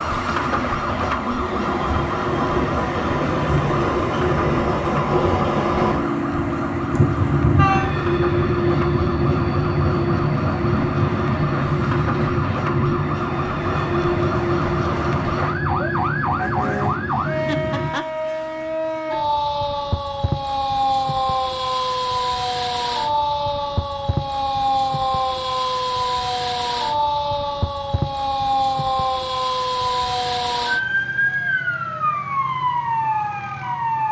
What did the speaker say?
(no speech)